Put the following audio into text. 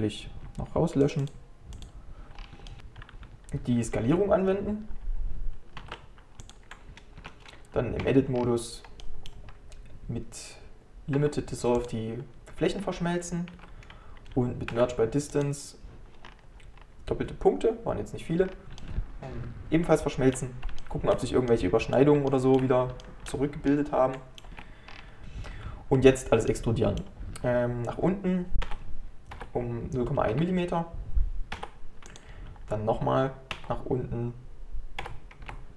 noch rauslöschen. Die Skalierung anwenden. Dann im Edit-Modus mit Limited Dissolve die Flächen verschmelzen und mit Merge by Distance doppelte Punkte, waren jetzt nicht viele, ebenfalls verschmelzen. Gucken, ob sich irgendwelche Überschneidungen oder so wieder zurückgebildet haben. Und jetzt alles extrudieren. Nach unten um 0,1 mm. Dann nochmal nach unten